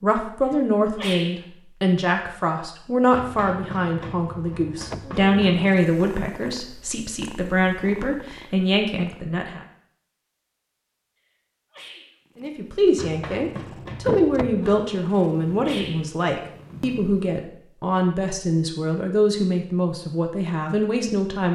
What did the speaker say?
Rough Brother North Wind and Jack Frost were not far behind Honker the Goose. Downy and Harry the Woodpeckers, Seep Seep the Brown Creeper, and Yank Yank the Nuthatch. And if you please, Yank Yank, tell me where you built your home and what it was like. People who get on best in this world are those who make the most of what they have and waste no time